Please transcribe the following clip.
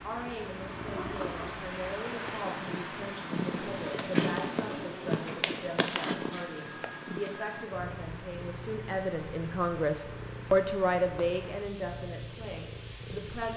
RA Ministerial primarily called for retrenchment of Hitler, but bad stuff was done within the Democratic Party. The effect of our campaign was soon evident in Congress. Or to write a vague and indefinite play, the president